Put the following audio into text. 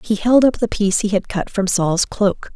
He held up the piece he had cut from Saul's cloak.